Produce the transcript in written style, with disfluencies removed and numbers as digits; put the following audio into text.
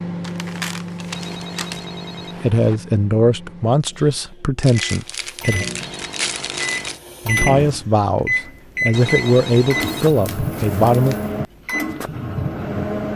It has endorsed monstrous pretensions. It has impious vows, as if it were able to fill up a bottomless